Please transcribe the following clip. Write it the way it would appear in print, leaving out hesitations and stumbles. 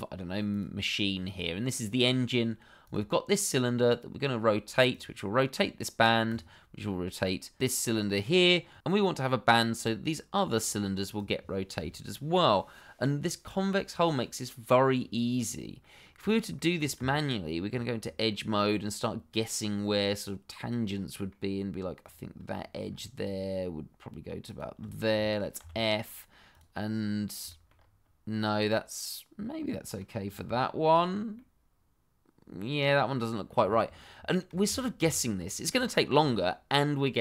I don't know, machine here. And this is the engine. We've got this cylinder that we're going to rotate, which will rotate this band, which will rotate this cylinder here. And we want to have a band so that these other cylinders will get rotated as well. And this convex hull makes this very easy. If we were to do this manually, we're going to go into edge mode and start guessing where sort of tangents would be and be like, I think that edge there would probably go to about there. That's F. And no, maybe that's okay for that one. Yeah, that one doesn't look quite right. And we're sort of guessing this. It's going to take longer, and we're